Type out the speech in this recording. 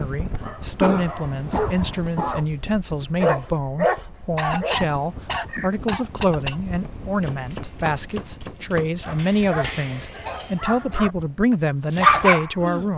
stone implements, instruments and utensils made of bone, horn, shell, articles of clothing and ornament, baskets, trays, and many other things, and tell the people to bring them the next day to our room.